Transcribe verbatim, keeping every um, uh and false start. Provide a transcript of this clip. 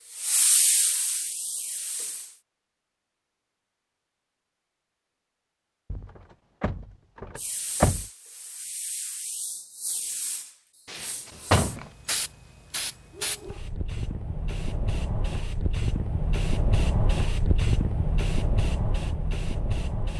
(no speech)